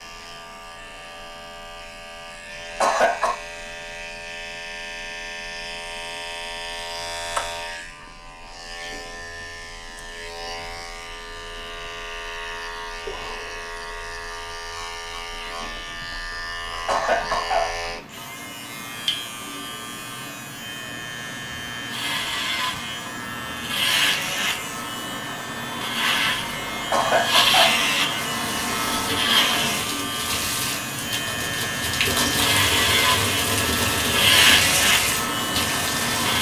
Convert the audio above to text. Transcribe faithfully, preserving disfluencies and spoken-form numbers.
(no speech)